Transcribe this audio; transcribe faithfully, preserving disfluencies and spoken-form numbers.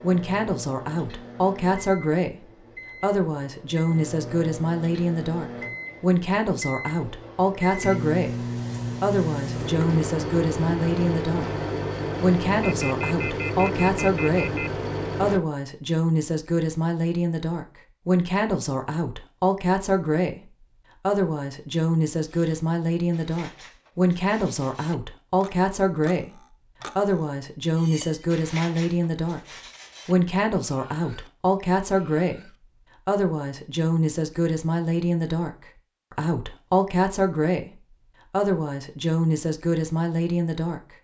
When candles are out, all cats are gray. Otherwise, Joan is as good as my lady in the dark. When candles are out, all cats are gray. Otherwise, Joan is as good as my lady in the dark. When candles are out, all cats are gray. Otherwise, Joan is as good as my lady in the dark. When candles are out, all cats are gray. Otherwise, Joan is as good as my lady in the dark. When candles are out, all cats are gray. Otherwise, Joan is as good as my lady in the dark. When candles are out, all cats are gray. Otherwise, Joan is as good as my lady in the dark. Out, all cats are gray. Otherwise, Joan is as good as my lady in the dark.